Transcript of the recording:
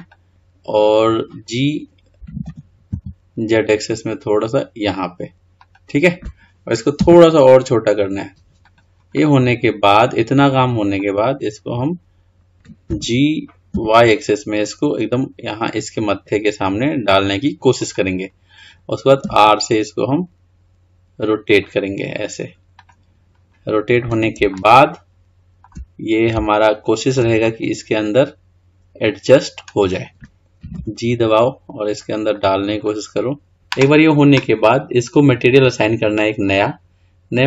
और GZ access में थोड़ा सा यहाँ पे, ठीक है। और इसको थोड़ा सा और छोटा करना है। ये होने के बाद, इतना काम होने के बाद इसको हम GY एक्सेस में इसको एकदम यहाँ इसके मत्थे के सामने डालने की कोशिश करेंगे। उसके बाद R से इसको हम रोटेट करेंगे। ऐसे रोटेट होने के बाद ये हमारा कोशिश रहेगा कि इसके अंदर एडजस्ट हो जाए। G दबाओ और इसके अंदर डालने की कोशिश करो। एक बार ये होने के बाद इसको मटेरियल असाइन करना है एक नए